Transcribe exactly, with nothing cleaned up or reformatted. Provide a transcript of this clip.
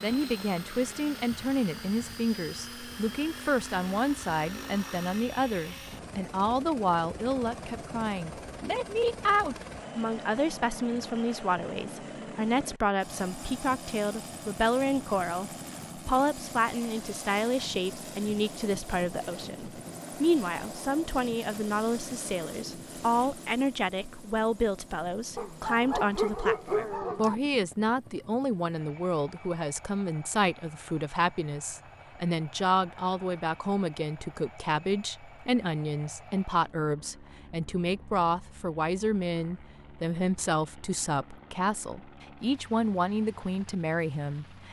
Then he began twisting and turning it in his fingers, looking first on one side and then on the other. And all the while, Ill Luck kept crying, "Let me out!" Among other specimens from these waterways, our nets brought up some peacock-tailed libellarine coral, polyps flattened into stylish shapes and unique to this part of the ocean. Meanwhile, some twenty of the Nautilus's sailors, all energetic, well-built fellows, climbed onto the platform. For he is not the only one in the world who has come in sight of the fruit of happiness, and then jogged all the way back home again to cook cabbage and onions and pot herbs, and to make broth for wiser men than himself to sup castle, each one wanting the queen to marry him,